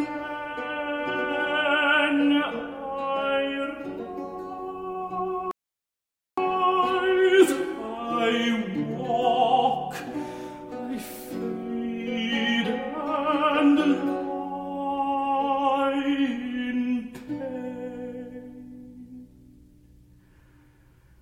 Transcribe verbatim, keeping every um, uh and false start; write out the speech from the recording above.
(no speech)